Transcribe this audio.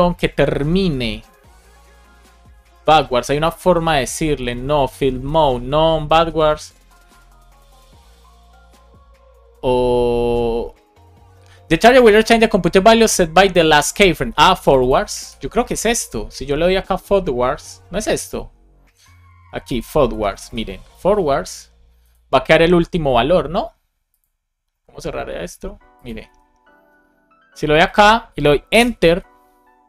que termine Bad Wars. Hay una forma de decirle no Field Mode, no Bad Wars. O... The target will return the computer value set by the last keyframe. Ah, forwards. Yo creo que es esto. Si yo le doy acá forwards, ¿no es esto? Aquí, forwards. Miren, forwards. Va a quedar el último valor, ¿no? ¿Cómo cerrar esto? Mire. Si lo doy acá y le doy enter,